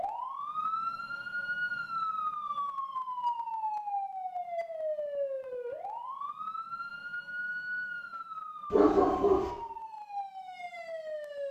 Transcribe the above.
(no speech)